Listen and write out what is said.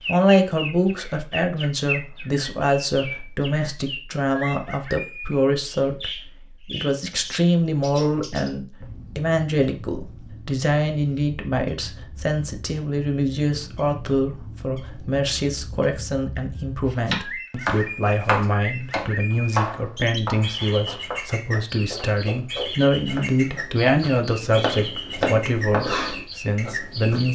Unlike her books of adventure, this was a domestic drama of the purest sort. It was extremely moral and evangelical, designed indeed by its sensitively religious author for Mercy's correction and improvement. To apply her mind to the music or painting she was supposed to be studying, nor indeed to any other subject whatever, since the music